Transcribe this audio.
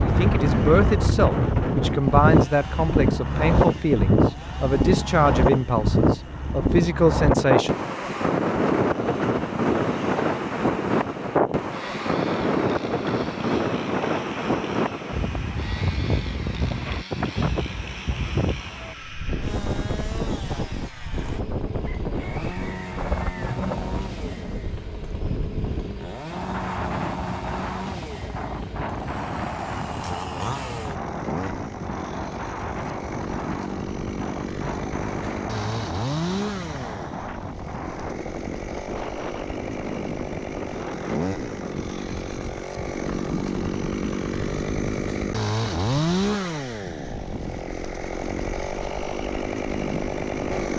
I think it is birth itself which combines that complex of painful feelings, of a discharge of impulses, of physical sensation.